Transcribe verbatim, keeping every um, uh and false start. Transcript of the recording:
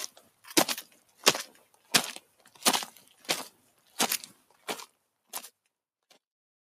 (no speech)